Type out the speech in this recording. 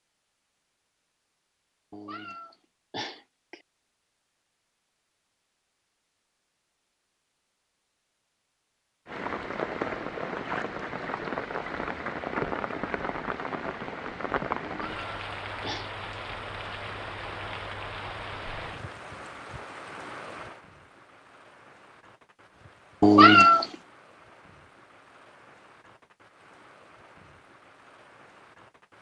(no speech)